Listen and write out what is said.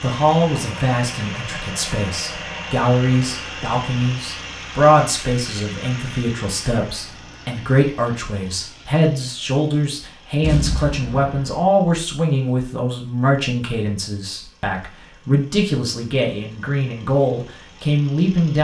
The hall was a vast and intricate space. Galleries, balconies, broad spaces of amphitheatral steps, and great archways. Heads, shoulders, hands clutching weapons, all were swinging with those marching cadences back. Ridiculously gay in green and gold, came leaping down